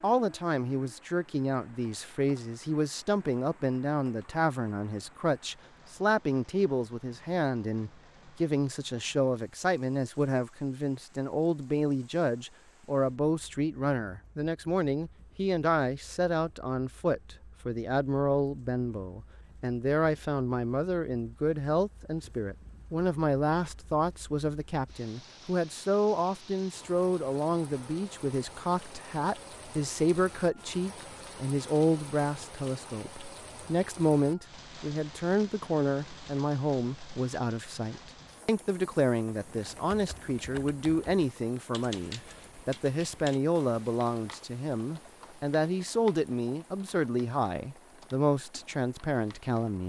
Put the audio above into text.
All the time he was jerking out these phrases, he was stumping up and down the tavern on his crutch, slapping tables with his hand, and giving such a show of excitement as would have convinced an Old Bailey judge or a Bow Street runner. The next morning, he and I set out on foot for the Admiral Benbow, and there I found my mother in good health and spirit. One of my last thoughts was of the captain, who had so often strode along the beach with his cocked hat, his saber-cut cheek, and his old brass telescope. Next moment, we had turned the corner, and my home was out of sight. Strength of declaring that this honest creature would do anything for money, that the Hispaniola belonged to him, and that he sold it me absurdly high, the most transparent calumny.